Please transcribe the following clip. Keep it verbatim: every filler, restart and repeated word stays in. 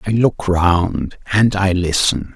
I look round and I listen.